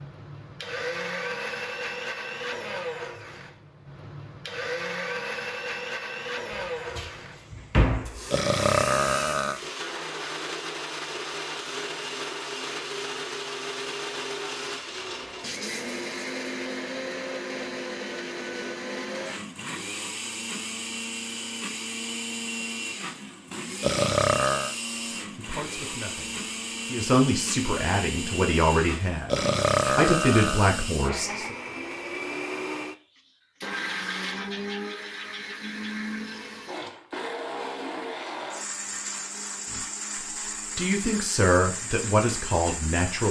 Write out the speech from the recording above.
He is only super adding to what he already had. I defeated Black Horse. Do you think, sir, that what is called natural